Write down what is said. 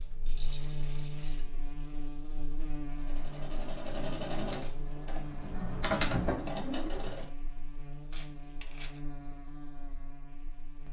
(no speech)